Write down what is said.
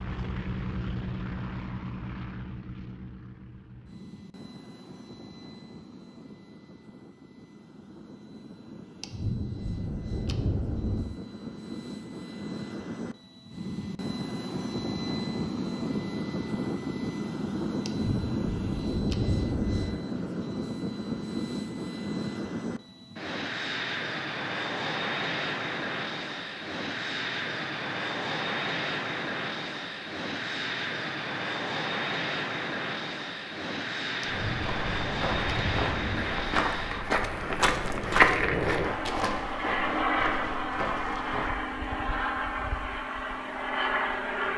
(no speech)